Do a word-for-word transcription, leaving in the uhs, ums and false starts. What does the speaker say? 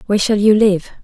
Where shall you live?